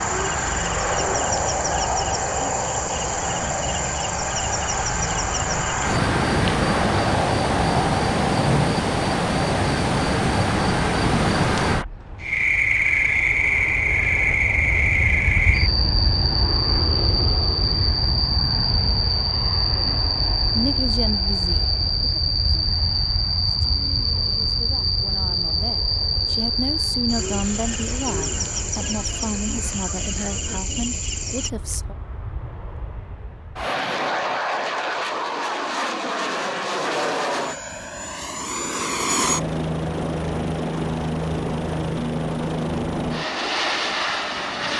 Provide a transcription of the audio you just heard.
Negligent busy. Look at the figure. It's tell me why it is lit up when I am not there. She had no sooner gone than he arrived, and not finding his mother in her apartment, would have sworn.